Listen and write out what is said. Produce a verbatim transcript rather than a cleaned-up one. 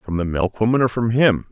From the milkwoman or from him?